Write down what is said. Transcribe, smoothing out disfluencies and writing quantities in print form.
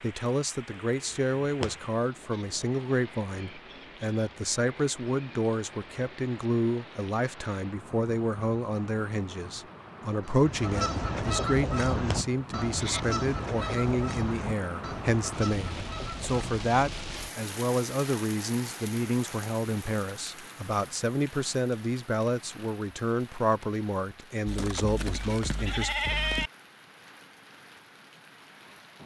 They tell us that the great stairway was carved from a single grapevine, and that the cypress wood doors were kept in glue a lifetime before they were hung on their hinges. On approaching it, this great mountain seemed to be suspended or hanging in the air, hence the name. So for that, as well as other reasons, the meetings were held in Paris. About 70% of these ballots were returned properly marked, and the result was most interesting.